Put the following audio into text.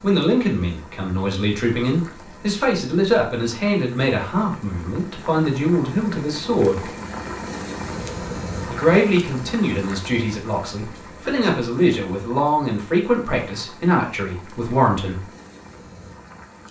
When the Lincoln men come noisily trooping in, his face had lit up and his hand had made a half movement to find the jewelled hilt of his sword. He gravely continued in his duties at Locksley, filling up his leisure with long and frequent practice in archery with Warrenton.